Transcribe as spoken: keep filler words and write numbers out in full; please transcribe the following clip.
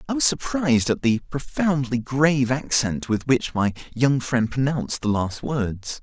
I was surprised at the profoundly grave accent with which my young friend pronounced the last words.